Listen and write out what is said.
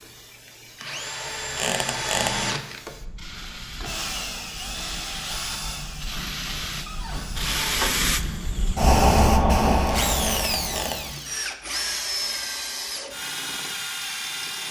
(no speech)